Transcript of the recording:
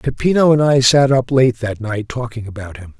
Peppino and I sat up late that night talking about him.